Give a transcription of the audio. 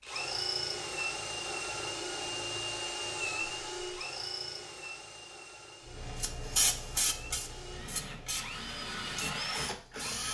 (no speech)